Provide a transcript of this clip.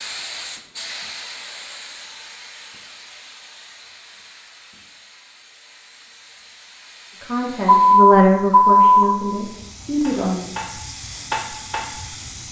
The contents of the letter before she opened it. Easy going.